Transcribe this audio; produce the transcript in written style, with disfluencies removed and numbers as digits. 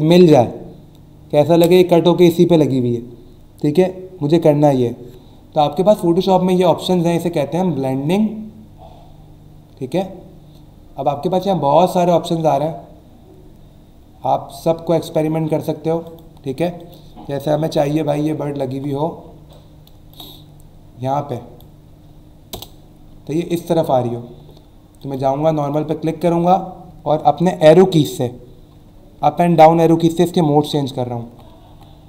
मिल जाए, कैसा लगे कट होके इसी पे लगी हुई है, ठीक है, मुझे करना ही है। तो आपके पास फोटोशॉप में ये ऑप्शंस हैं, इसे कहते हैं हम ब्लेंडिंग, ठीक है। अब आपके पास यहाँ बहुत सारे ऑप्शंस आ रहे हैं, आप सबको एक्सपेरिमेंट कर सकते हो, ठीक है। जैसे हमें चाहिए भाई ये बर्ड लगी हुई हो यहाँ पे, तो ये इस तरफ आ रही हो, तो मैं जाऊँगा नॉर्मल पे क्लिक करूँगा और अपने एरो कीज से, up and down arrow keys से इसके मोड चेंज कर रहा हूँ,